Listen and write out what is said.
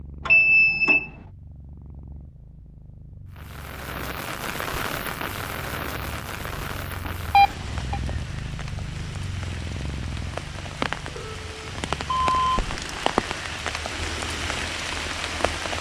(no speech)